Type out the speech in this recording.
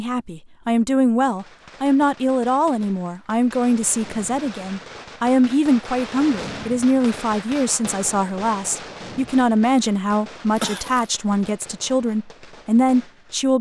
happy. I am doing well. I am not ill at all anymore. I am going to see Cosette again. I am even quite hungry. It is nearly 5 years since I saw her last. You cannot imagine how much attached one gets to children. And then she will